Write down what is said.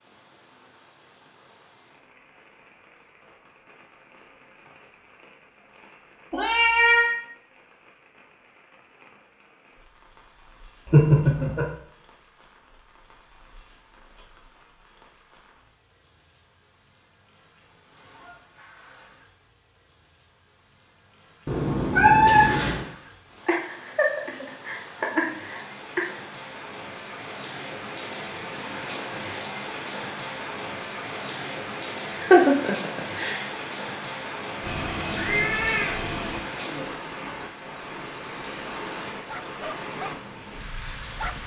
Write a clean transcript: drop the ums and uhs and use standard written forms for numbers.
(no speech)